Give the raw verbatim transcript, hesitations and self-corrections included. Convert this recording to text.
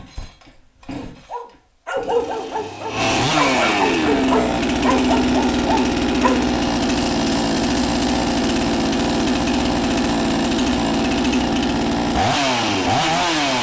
(no speech)